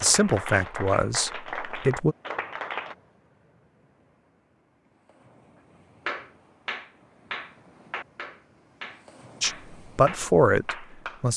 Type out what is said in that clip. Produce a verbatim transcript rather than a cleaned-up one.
The simple fact was, it was... but for it,